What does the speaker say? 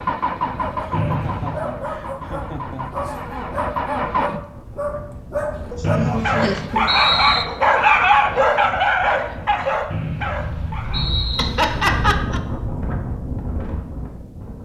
(no speech)